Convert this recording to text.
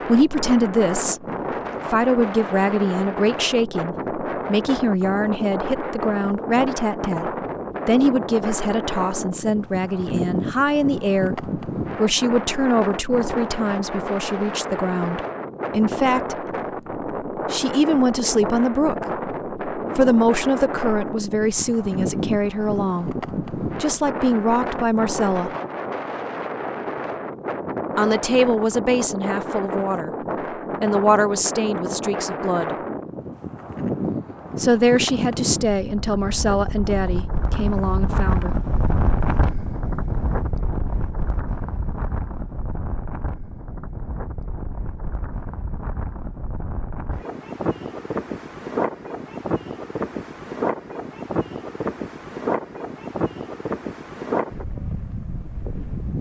When he pretended this, Fido would give Raggedy Ann a great shaking, making her yarn head hit the ground ratty-tat-tat. Then he would give his head a toss and send Raggedy Ann high in the air, where she would turn over 2 or 3 times before she reached the ground. In fact, she even went to sleep on the brook, for the motion of the current was very soothing as it carried her along, just like being rocked by Marcella. On the table was a basin half full of water, and the water was stained with streaks of blood. So there she had to stay until Marcella and Daddy came along and found her.